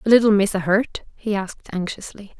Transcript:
"A little miss a hurt?" he asked anxiously.